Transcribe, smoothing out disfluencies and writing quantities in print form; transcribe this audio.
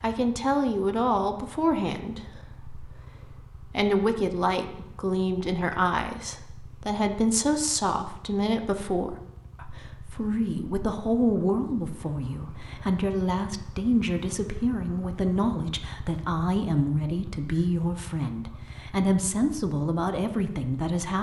I can tell you it all beforehand." And a wicked light gleamed in her eyes that had been so soft a minute before. "Free with the whole world before you, and your last danger disappearing with the knowledge that I am ready to be your friend, and am sensible about everything that has happened.